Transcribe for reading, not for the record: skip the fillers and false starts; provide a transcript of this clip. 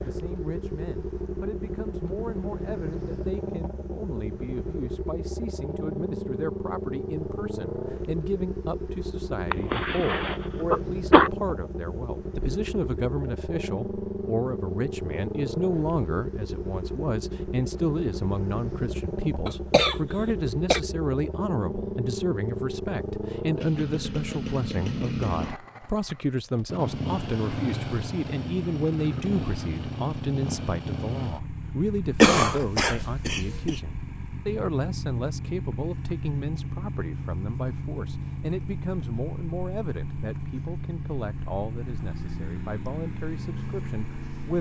the same rich men, but it becomes more and more evident that they can only be of use by ceasing to administer their property in person and giving up to society the whole, or at least a part of their wealth. The position of a government official or of a rich man is no longer, as it once was, and still is among non-Christian peoples, regarded as necessarily honorable and deserving of respect, and under the special blessing of God. Prosecutors themselves often refuse to proceed, and even when they do proceed, often in spite of the law, really defend those they ought to be accusing. They are less and less capable of taking men's property from them by force, and it becomes more and more evident that people can collect all that is necessary by voluntary subscription